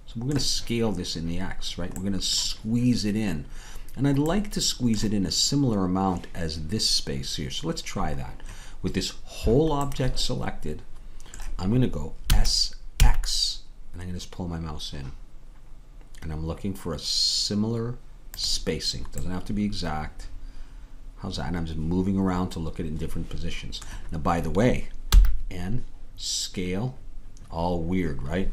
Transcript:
So we're going to scale this in the X, right? We're going to squeeze it in. And I'd like to squeeze it in a similar amount as this space here. So let's try that. With this whole object selected, I'm going to go SX, and I'm going to just pull my mouse in. And I'm looking for a similar spacing. Doesn't have to be exact. How's that? And I'm just moving around to look at it in different positions. Now, by the way, N, scale, all weird, right?